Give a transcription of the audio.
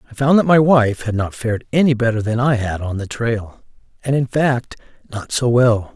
I found that my wife had not fared any better than I had on the trail, and in fact, not so well.